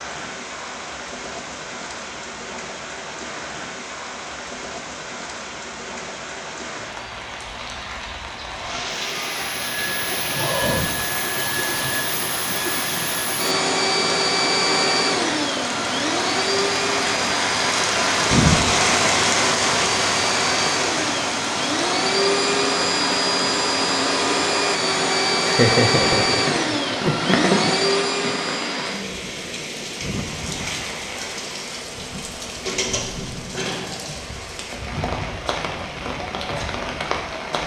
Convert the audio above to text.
(no speech)